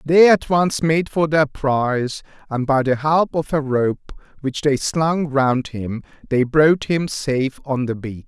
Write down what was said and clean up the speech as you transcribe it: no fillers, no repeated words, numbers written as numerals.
They at once made for their prize, and by the help of a rope which they slung round him, they brought him safe on the beach.